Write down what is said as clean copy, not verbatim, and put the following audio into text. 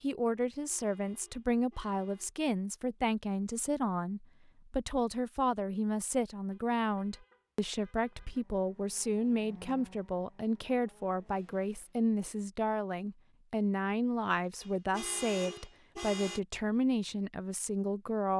He ordered his servants to bring a pile of skins for Thankine to sit on, but told her father he must sit on the ground. The shipwrecked people were soon made comfortable and cared for by Grace and Mrs. Darling, and 9 lives were thus saved by the determination of a single girl.